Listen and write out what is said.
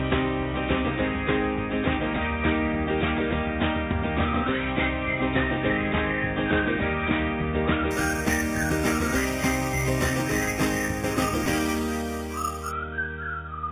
(no speech)